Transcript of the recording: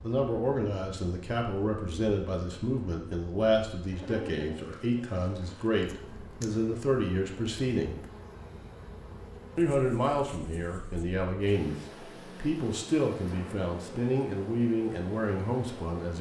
The number organized and the capital represented by this movement in the last of these decades are 8 times as great as in the 30 years preceding. 300 miles from here, in the Alleghenies, people still can be found spinning and weaving and wearing homespun as